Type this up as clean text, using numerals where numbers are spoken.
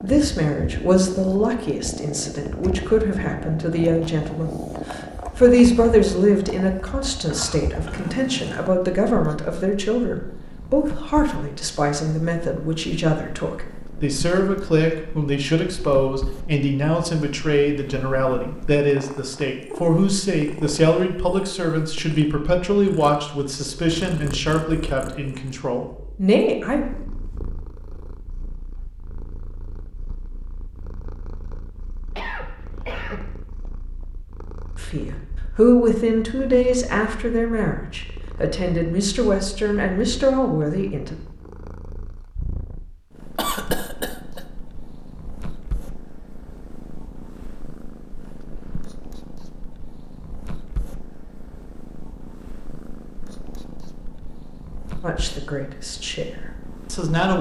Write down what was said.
This marriage was the luckiest incident which could have happened to the young gentleman, for these brothers lived in a constant state of contention about the government of their children, both heartily despising the method which each other took. They serve a clique whom they should expose and denounce and betray the generality, that is, the state, for whose sake the salaried public servants should be perpetually watched with suspicion and sharply kept in control. Nay, who within 2 days after their marriage attended Mr. Western and Mr. Allworthy into much the greatest share. This is not a